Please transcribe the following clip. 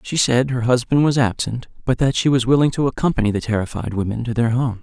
She said her husband was absent, but that she was willing to accompany the terrified women to their home.